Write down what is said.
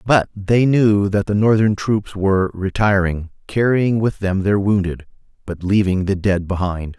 But they knew that the Northern troops were retiring, carrying with them their wounded, but leaving the dead behind.